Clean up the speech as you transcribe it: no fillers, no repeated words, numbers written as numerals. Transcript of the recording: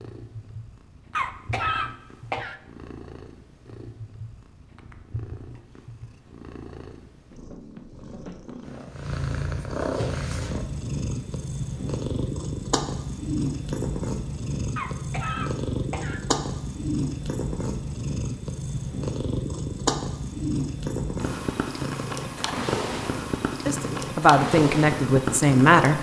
About a thing connected with the same matter.